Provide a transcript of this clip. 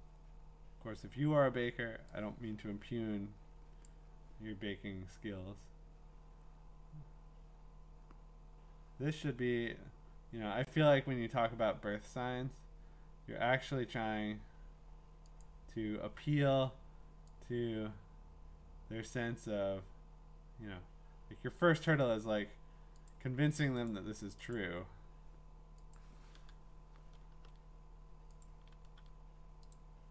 Of course, if you are a baker, I don't mean to impugn your baking skills. This should be, you know, I feel like when you talk about birth signs, you're actually trying to appeal to their sense of, you know, like your first hurdle is like convincing them that this is true.